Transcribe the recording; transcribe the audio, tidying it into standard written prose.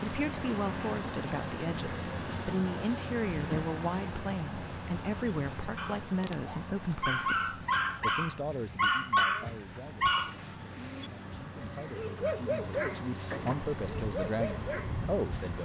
It appeared to be well forested about the edges, but in the interior there were wide plains, and everywhere park-like meadows and open places. The king's daughter is to be eaten by a fiery dragon. The chief and fighter, who had been feeding for 6 weeks, on purpose kills the dragon. "Oh," said Bilbo.